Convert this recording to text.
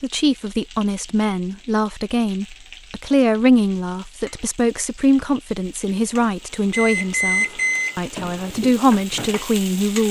The chief of the honest men laughed again, a clear, ringing laugh that bespoke supreme confidence in his right to enjoy himself, right, however, to do homage to the queen who ruled